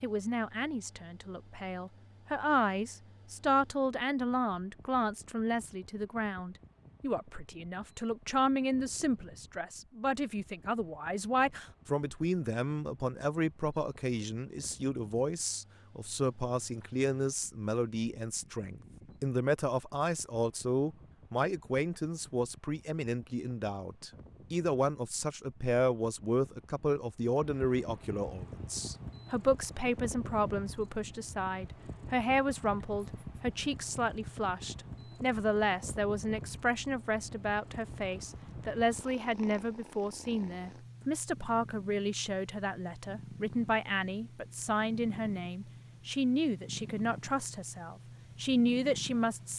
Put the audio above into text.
It was now Annie's turn to look pale. Her eyes, startled and alarmed, glanced from Leslie to the ground. "You are pretty enough to look charming in the simplest dress, but if you think otherwise, why—" From between them, upon every proper occasion, issued a voice of surpassing clearness, melody, and strength. In the matter of eyes also, my acquaintance was preeminently endowed. Either one of such a pair was worth a couple of the ordinary ocular organs. Her books, papers, and problems were pushed aside. Her hair was rumpled, her cheeks slightly flushed. Nevertheless, there was an expression of rest about her face that Leslie had never before seen there. Mr. Parker really showed her that letter, written by Annie, but signed in her name. She knew that she could not trust herself. She knew that she must